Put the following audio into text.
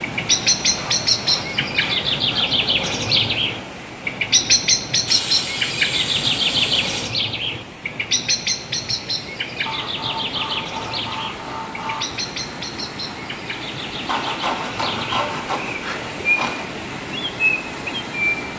(no speech)